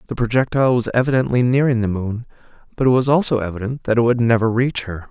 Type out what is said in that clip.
The projectile was evidently nearing the moon, but it was also evident that it would never reach her.